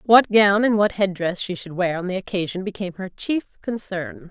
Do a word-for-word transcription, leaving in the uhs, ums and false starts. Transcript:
What gown and what headdress she should wear on the occasion became her chief concern.